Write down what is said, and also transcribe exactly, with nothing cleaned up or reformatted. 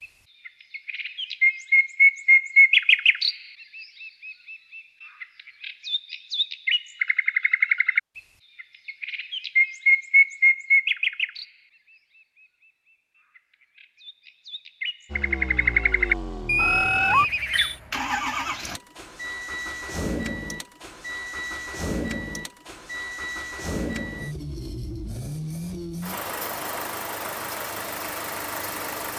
(no speech)